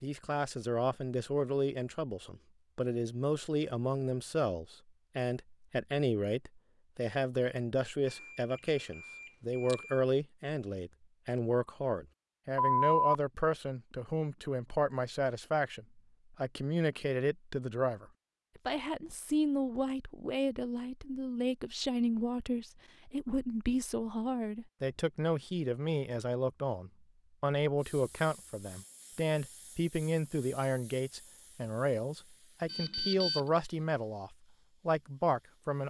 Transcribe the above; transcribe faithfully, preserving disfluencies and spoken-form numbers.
These classes are often disorderly and troublesome, but it is mostly among themselves, and, at any rate, they have their industrious avocations. They work early and late, and work hard. Having no other person to whom to impart my satisfaction, I communicated it to the driver. If I hadn't seen the white way of delight in the lake of shining waters, it wouldn't be so hard. They took no heed of me as I looked on, unable to account for them. Stand peeping in through the iron gates and rails, I can peel the rusty metal off, like bark from an